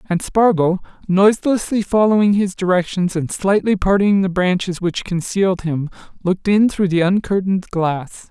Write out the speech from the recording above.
and Spargo, noiselessly following his directions and slightly parting the branches which concealed him, looked in through the uncurtained glass.